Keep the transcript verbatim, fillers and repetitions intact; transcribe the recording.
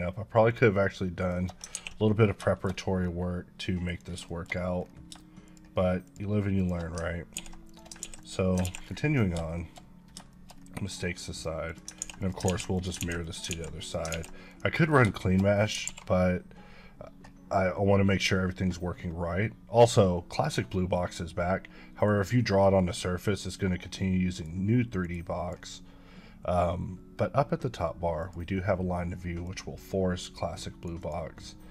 up. I probably could have actually done a little bit of preparatory work to make this work out, but you live and you learn, right? So continuing on, mistakes aside, and of course we'll just mirror this to the other side. I could run clean mesh, but I, I want to make sure everything's working right. Also, classic blue box is back. However, if you draw it on the surface, it's going to continue using new three D box. Um, but up at the top bar, we do have a line of view which will force classic blue box.